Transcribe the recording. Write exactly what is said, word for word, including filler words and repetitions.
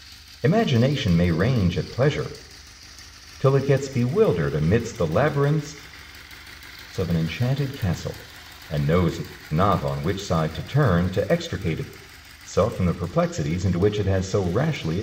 Imagination may range at pleasure, till it gets bewildered amidst the labyrinths of an enchanted castle, and knows not on which side to turn to extricate itself from the perplexities into which it has so rashly